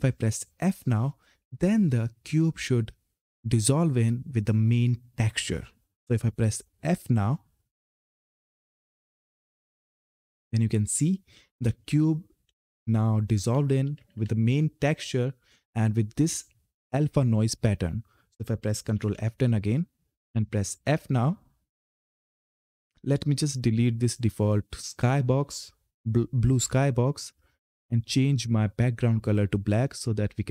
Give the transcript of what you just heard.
If I press F now, then the cube should dissolve in with the main texture. So if I press F now, then you can see the cube now dissolved in with the main texture and with this alpha noise pattern. So if I press Ctrl F10 again and press F now, let me just delete this default skybox, blue skybox, and change my background color to black so that we can